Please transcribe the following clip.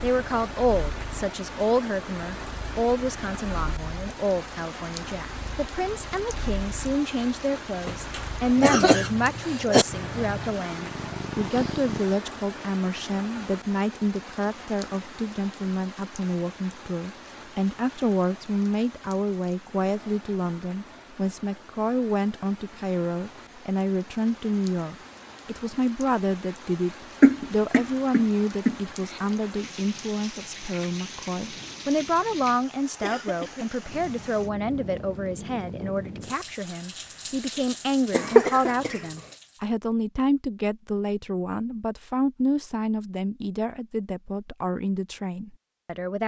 They were called Old, such as Old Herkimer, Old Wisconsin Longhorn, and Old California Jack. The prince and the king soon changed their clothes, and met with much rejoicing throughout the land. We got to a village called Amersham that night in the character of two gentlemen upon a walking tour, and afterwards we made our way quietly to London, whence McCoy went on to Cairo, and I returned to New York. It was my brother that did it, though everyone knew that it was under the influence of Sparrow McCoy. When they brought a long and stout rope and prepared to throw one end of it over his head in order to capture him, he became angry and called out to them. I had only time to get the later one, but found no sign of them either at the depot or in the train. Without